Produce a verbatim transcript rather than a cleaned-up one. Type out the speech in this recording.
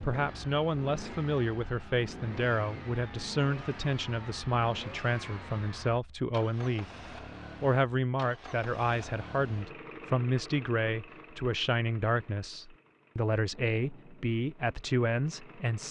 Perhaps no one less familiar with her face than Darrow would have discerned the tension of the smile she transferred from himself to Owen Leith, or have remarked that her eyes had hardened from misty gray to a shining darkness. The letters A, B at the two ends, and